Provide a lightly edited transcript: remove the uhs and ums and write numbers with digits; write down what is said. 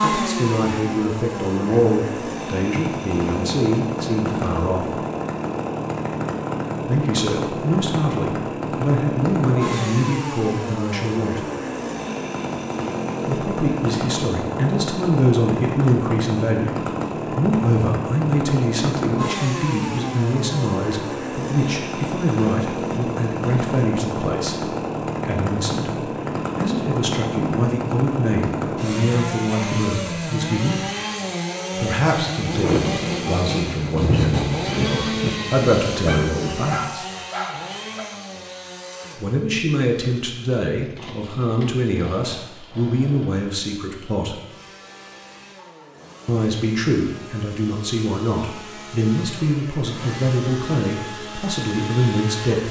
Ska vi ha en helt med effekter under håret. Drikke eller te. Teen farver. Thank you, sir. Most heartily. But I have no money and immediate poor commercial want. The property is historic, and as time goes on, it will increase in value. Moreover, I may tell you something which indeed is only a surmise, but which, if I am right, will add great value to the place. Adam listened. Has it ever struck you why the old name, Mayor of the White Room, was given? Perhaps, continued Mark, rousing from one general thought, I'd better tell you all the facts. Whatever she may attempt today, of harm to any of us, will be in the way of secret plot. Lies be true, and I do not see why not. There must be a deposit of valuable clay, possibly of immense depth.